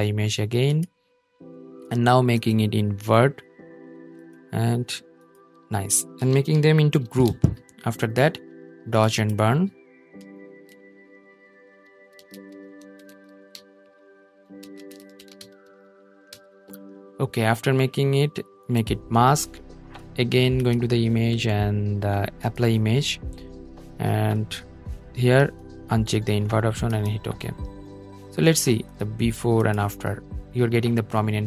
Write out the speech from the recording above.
image again, and now making it invert, and nice, and making them into group. After that, dodge and burn. Okay, after making it, make it mask. Again, going to the image and apply image, and here uncheck the invert option and hit OK. So let's see the before and after. You're getting the prominent